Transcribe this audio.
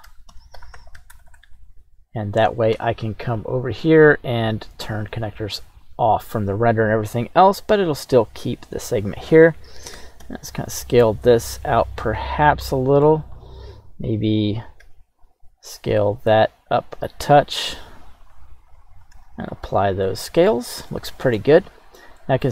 And that way I can come over here and turn connectors off from the render and everything else, but it'll still keep the segment here. Let's kind of scale this out perhaps a little. Maybe scale that up a touch and apply those scales. Looks pretty good. Now I can